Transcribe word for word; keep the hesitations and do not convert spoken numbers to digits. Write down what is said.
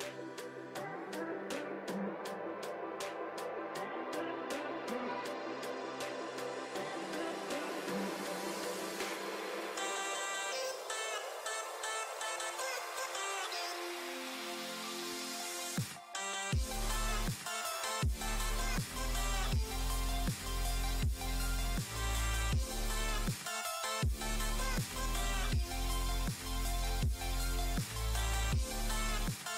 (no speech)